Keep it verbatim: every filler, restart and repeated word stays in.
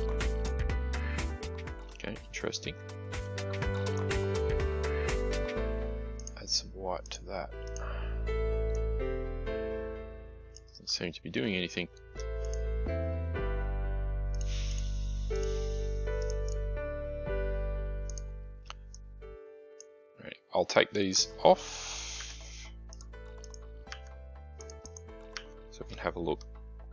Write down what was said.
Okay, interesting. Add some white to that. Doesn't seem to be doing anything. Right, I'll take these off so we can have a look